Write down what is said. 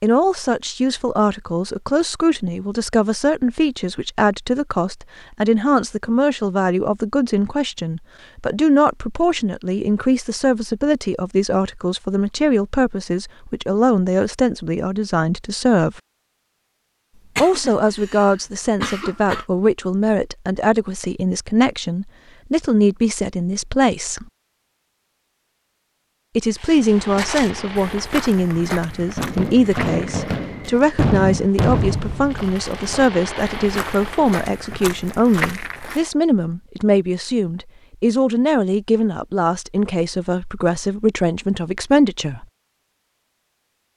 In all such useful articles, a close scrutiny will discover certain features which add to the cost and enhance the commercial value of the goods in question, but do not proportionately increase the serviceability of these articles for the material purposes which alone they ostensibly are designed to serve. Also, as regards the sense of devout or ritual merit and adequacy in this connection, little need be said in this place. It is pleasing to our sense of what is fitting in these matters, in either case, to recognize in the obvious perfunctoriness of the service that it is a pro forma execution only. This minimum, it may be assumed, is ordinarily given up last in case of a progressive retrenchment of expenditure.